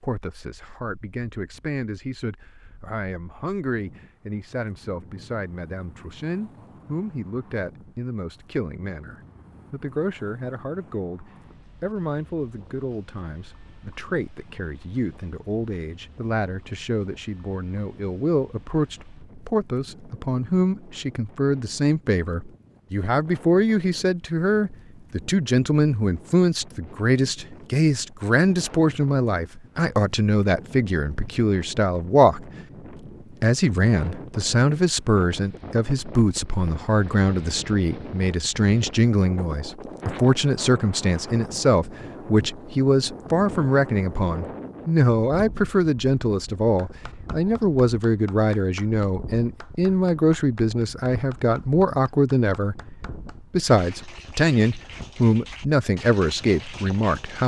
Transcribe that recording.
Porthos's heart began to expand as he said, "I am hungry," and he sat himself beside Madame Truchen, whom he looked at in the most killing manner. But the grocer had a heart of gold, ever mindful of the good old times, a trait that carries youth into old age. The latter, to show that she bore no ill will, approached Porthos, upon whom she conferred the same favor. "You have before you," he said to her, "the two gentlemen who influenced the greatest, gayest, grandest portion of my life. I ought to know that figure and peculiar style of walk." As he ran, the sound of his spurs and of his boots upon the hard ground of the street made a strange jingling noise, a fortunate circumstance in itself, which he was far from reckoning upon. "No, I prefer the gentlest of all. I never was a very good rider, as you know, and in my grocery business I have got more awkward than ever." Besides, D'Artagnan, whom nothing ever escaped, remarked how